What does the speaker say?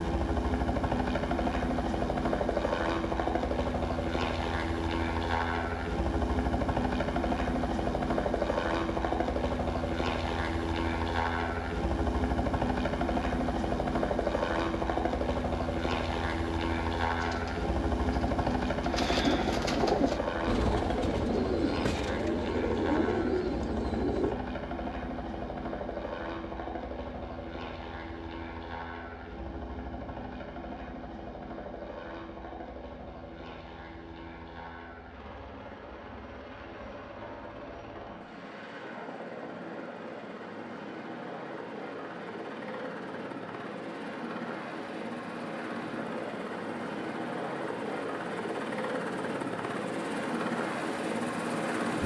(no speech)